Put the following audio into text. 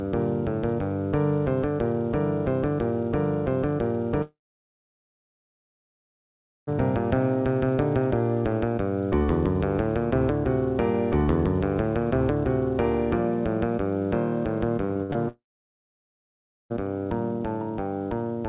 (no speech)